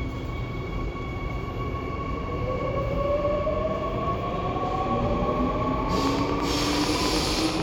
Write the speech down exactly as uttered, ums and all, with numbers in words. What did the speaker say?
(no speech)